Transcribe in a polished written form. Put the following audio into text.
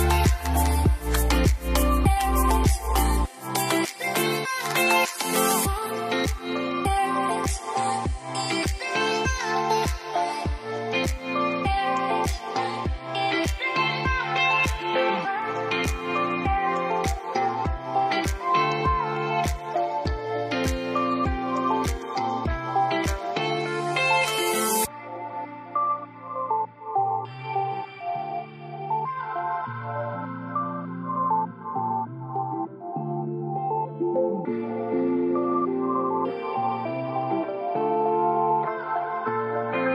(no speech)